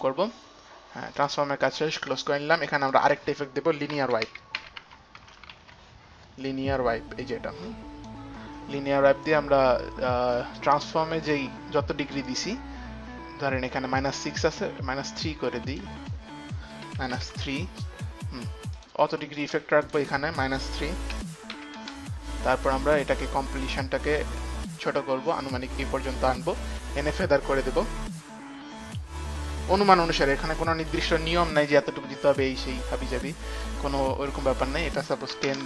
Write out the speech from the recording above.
করব। হ্যাঁ, ট্রান্সফর্মের কাজ শেষ, ক্লোজ করে নিলাম। এখানে আমরা আরেকটা ইফেক্ট দেব, লিনিয়ার ওয়াইপ। এই যে এটা লিনিয়ার ওয়াইপ দিয়ে আমরা ট্রান্সফর্মে যেই যত ডিগ্রি দিছি, ধরেন এখানে -6 আছে, -3 করে দিই, -3, অত ডিগ্রি ইফেক্ট রাখবো এখানে -3। তারপর আমরা এটাকে কম্পিলিশনটাকে ছোট করব, আনুমানিক এই পর্যন্ত আনবো, এনে ফেদার করে দেব অনুমান অনুসারে। এখানে কোনো নির্দিষ্ট নিয়ম নাই যে এতটুকু দিতে হবে এই সেই হাবিজাবি, কোনো ওরকম ব্যাপার নেই। এটা সাপোজ 10